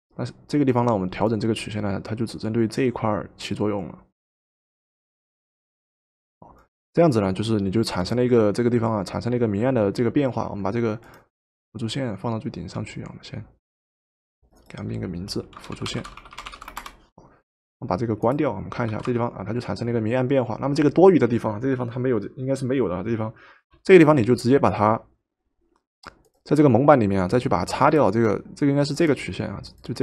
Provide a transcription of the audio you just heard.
那这个地方呢，我们调整这个曲线呢，它就只针对这一块起作用了。这样子呢，就是你就产生了一个这个地方啊，产生了一个明暗的这个变化。我们把这个辅助线放到最顶上去，我们先给它命个名字，辅助线。我们把这个关掉，我们看一下这地方啊，它就产生了一个明暗变化。那么这个多余的地方，这个地方它没有，应该是没有的。这地方，这个地方你就直接把它在这个蒙版里面啊，再去把它擦掉。这个应该是这个曲线啊，就这。